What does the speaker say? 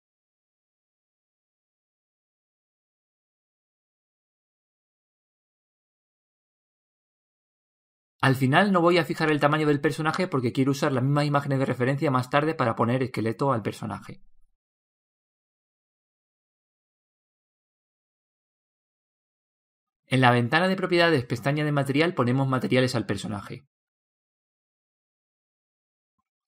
Al final no voy a fijar el tamaño del personaje porque quiero usar las mismas imágenes de referencia más tarde para poner esqueleto al personaje. En la ventana de propiedades pestaña de material ponemos materiales al personaje.